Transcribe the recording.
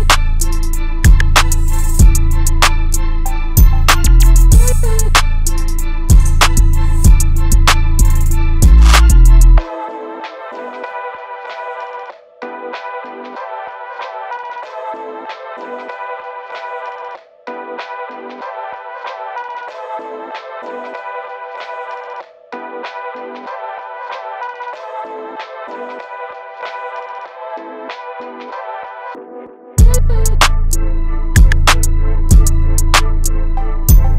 (no speech)